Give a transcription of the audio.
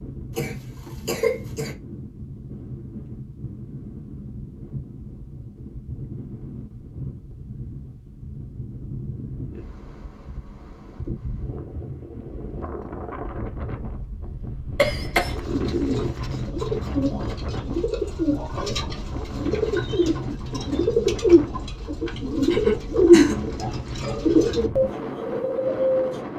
(no speech)